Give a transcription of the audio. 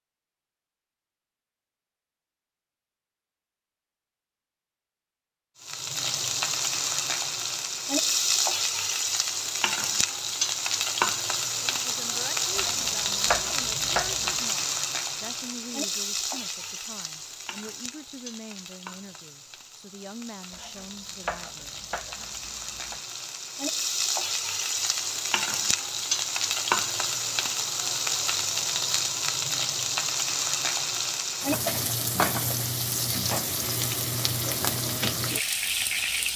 And were eager to remain during the interview, so the young man was shown into the library.